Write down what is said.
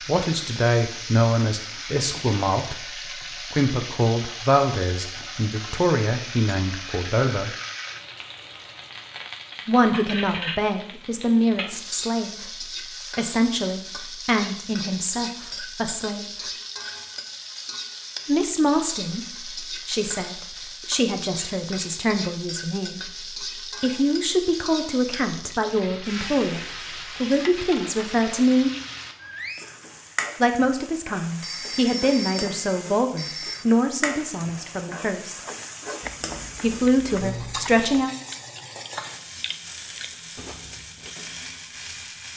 What is today known as Esquimalt, Quimper called Valdez, in Victoria he named Cordova. One who cannot obey is the merest slave, essentially, and in himself, a slave. Miss Marston, she said, she had just heard Mrs. Turnbull use her name, if you should be called to account by your employer, will you please refer to me? Like most of his kind, he had been neither so vulgar nor so dishonest from the first. He flew to her, stretching out